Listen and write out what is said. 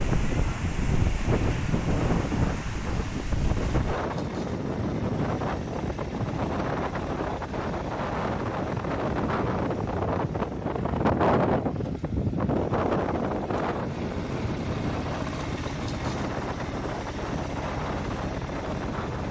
(no speech)